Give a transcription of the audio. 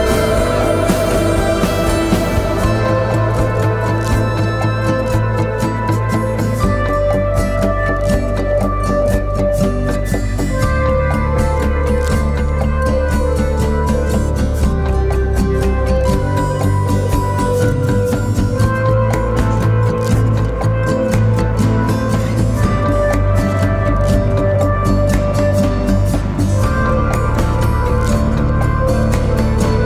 (no speech)